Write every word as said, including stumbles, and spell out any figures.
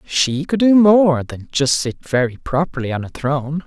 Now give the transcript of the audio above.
She could do more than just sit very properly on a throne.